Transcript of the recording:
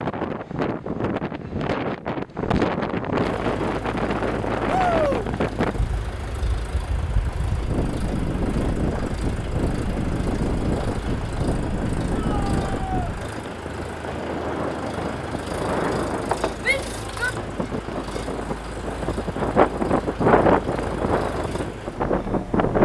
(no speech)